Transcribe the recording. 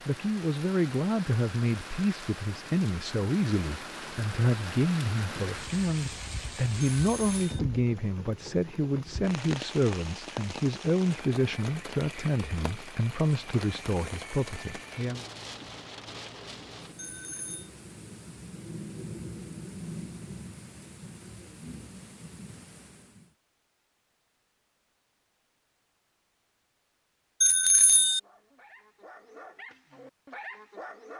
The king was very glad to have made peace with his enemy so easily, and to have gained him for a friend, and he not only forgave him, but said he would send his servants and his own physician to attend him, and promised to restore his property.